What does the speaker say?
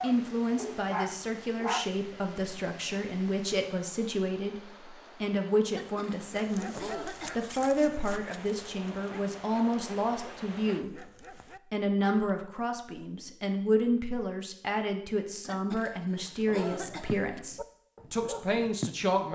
Influenced by the circular shape of the structure in which it was situated, and of which it formed a segment, the farther part of this chamber was almost lost to view, and a number of crossbeams and wooden pillars added to its sombre and mysterious appearance. Took pains to chalk